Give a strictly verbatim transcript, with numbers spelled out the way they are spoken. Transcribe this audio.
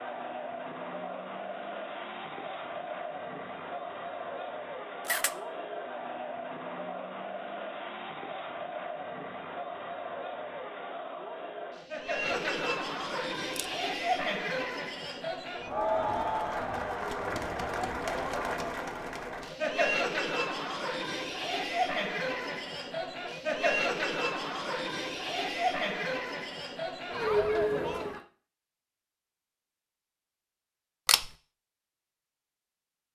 (no speech)